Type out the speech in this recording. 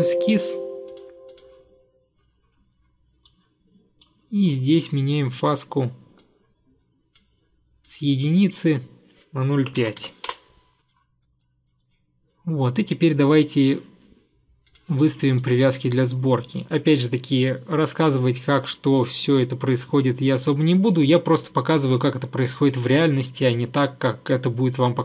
эскиз. И здесь меняем фаску с единицы на 0,5. Вот, и теперь давайте выставим привязки для сборки. Опять же таки, рассказывать, как, что все это происходит, я особо не буду. Я просто показываю, как это происходит в реальности, а не так, как это будет вам показывать.